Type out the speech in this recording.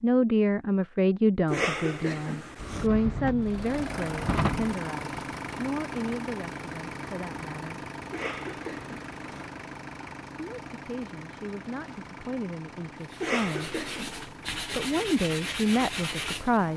No, dear, I'm afraid you don't, agreed Dion, growing suddenly very grave and tender-eyed, nor any of the rest of them, for that matter. On this occasion she was not disappointed in the interest shown, but one day she met with a surprise.